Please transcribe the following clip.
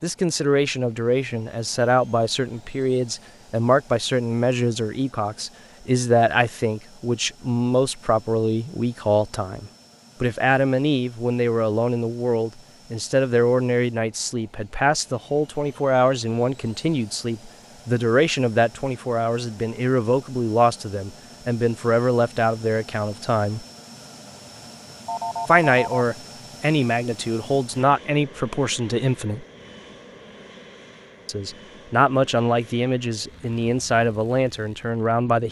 This consideration of duration, as set out by certain periods and marked by certain measures or epochs, is that, I think, which most properly we call time. But if Adam and Eve, when they were alone in the world, instead of their ordinary night's sleep, had passed the whole 24 hours in one continued sleep, the duration of that 24 hours had been irrevocably lost to them and been forever left out of their account of time. Finite, or any magnitude, holds not any proportion to infinite. Not much unlike the images in the inside of a lantern turned round by the